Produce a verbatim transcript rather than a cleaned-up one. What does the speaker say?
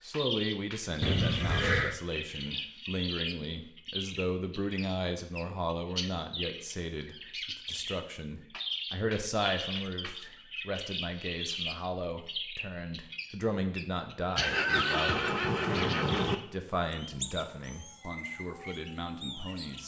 Slowly we descended that mountain of desolation, lingeringly, as though the brooding eyes of Norhala were not yet sated with destruction. I heard a sigh from Ruth, wrested my gaze from the hollow, turned. The drumming did not die, it grew louder, clearer, defiant and deafening. On sure-footed mountain ponies,